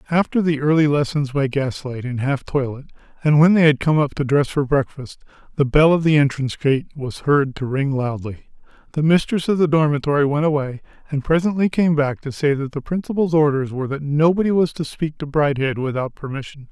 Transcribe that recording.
After the early lessons by Gaslight in Half Toilet, and when they had come up to dress for breakfast, the bell of the entrance gate was heard to ring loudly. The mistress of the dormitory went away, and presently came back to say that the principal's orders were that nobody was to speak to Bridehead without permission.